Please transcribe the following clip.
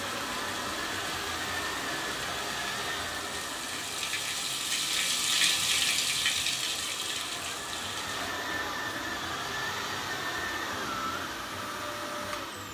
(no speech)